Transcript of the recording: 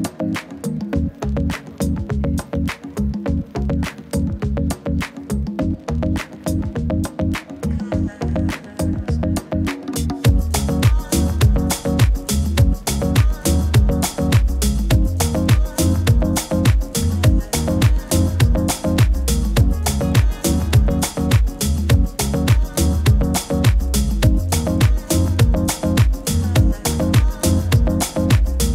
(no speech)